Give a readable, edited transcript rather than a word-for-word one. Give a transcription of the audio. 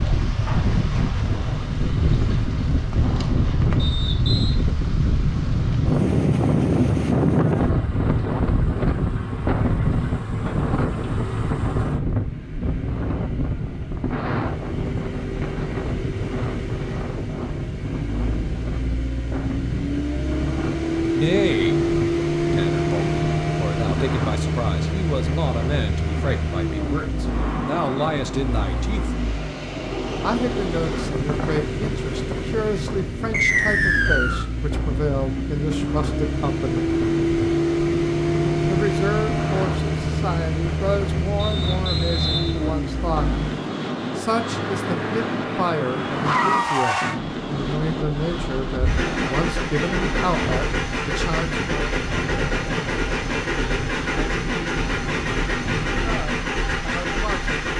Nay, Tanner bolted, for thou taken by surprise. He was not a man to be frightened by mere words. Thou liest in thy teeth. I had been noticing with great interest the curiously French type of face which prevailed in this rustic company. The reserved portion of society grows more and more amazing to one's thought. Such is the hidden fire of enthusiasm in New England nature that, once given an outlet, the chimes